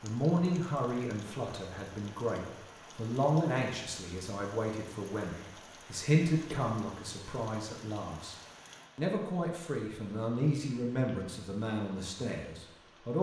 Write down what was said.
The morning hurry and flutter had been great, for long and anxiously as I waited for Wemmick, his hint had come like a surprise at last. Never quite free from an uneasy remembrance of the man on the stairs,